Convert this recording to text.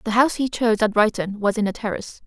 The house he chose at Brighton was in a terrace.